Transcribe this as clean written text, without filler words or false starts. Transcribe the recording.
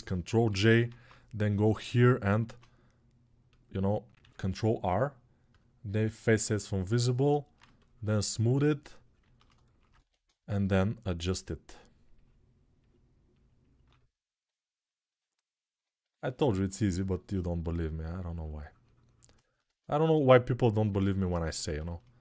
Control J, then go here and, you know, Control R, then faces from visible, then smooth it, and then adjust it. I told you it's easy, but you don't believe me. I don't know why. I don't know why people don't believe me when I say, you know.